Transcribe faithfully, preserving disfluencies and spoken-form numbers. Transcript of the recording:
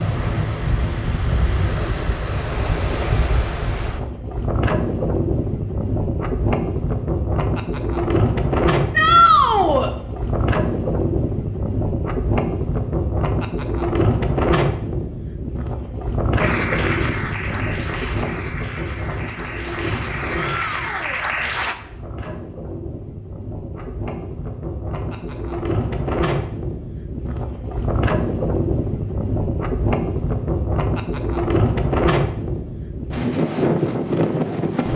(no speech)